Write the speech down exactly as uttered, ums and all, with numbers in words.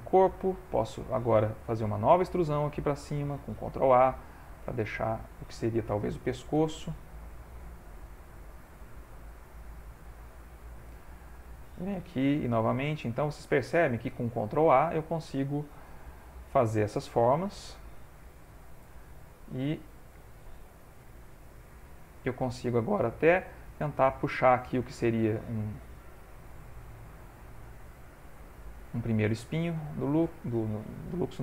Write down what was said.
corpo, posso agora fazer uma nova extrusão aqui para cima, com control A, para deixar o que seria talvez o pescoço. Vem aqui e novamente, então vocês percebem que com control A eu consigo fazer essas formas e eu consigo agora até tentar puxar aqui o que seria um, um primeiro espinho do, do, do luxo